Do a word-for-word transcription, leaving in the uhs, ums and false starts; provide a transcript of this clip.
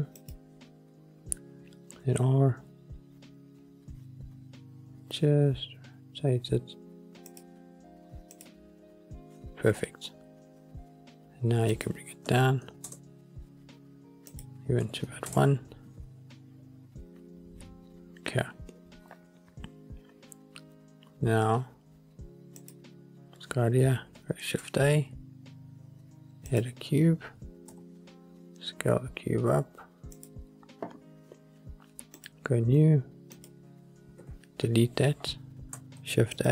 hit R, just rotate it. Perfect. And now you can bring it down even to about one. Okay. Now let's go here, press Shift A, hit a cube, scale the cube up, go new, delete that, Shift A.